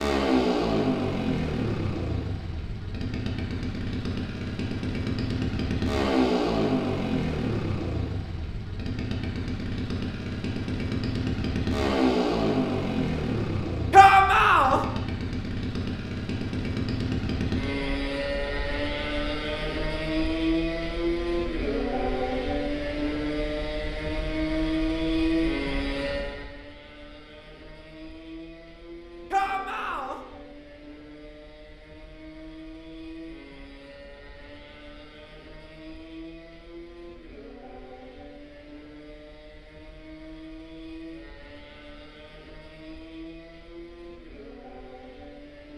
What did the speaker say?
(no speech)